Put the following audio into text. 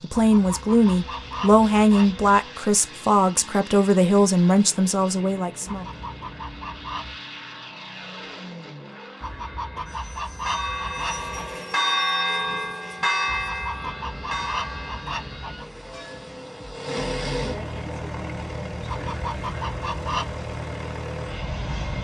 The plain was gloomy. Low-hanging, black, crisp fogs crept over the hills and wrenched themselves away like smoke.